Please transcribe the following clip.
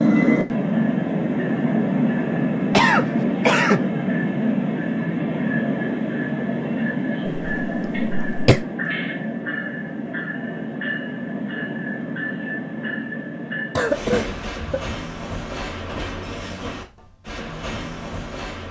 (no speech)